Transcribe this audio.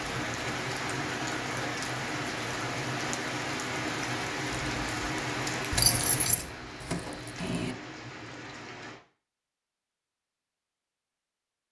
(no speech)